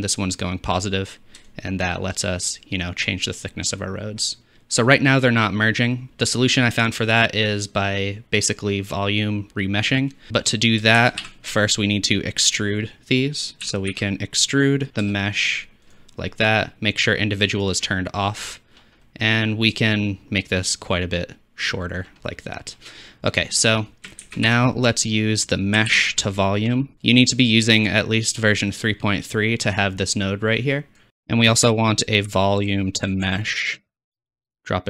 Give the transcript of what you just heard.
This one's going positive, and that lets us, change the thickness of our roads. So right now they're not merging. The solution I found for that is by basically volume remeshing. But to do that, first we need to extrude these. So we can extrude the mesh like that, make sure individual is turned off, and we can make this quite a bit shorter like that. Okay, so now let's use the mesh to volume. You need to be using at least version 3.3 to have this node right here. And we also want a volume to mesh. Drop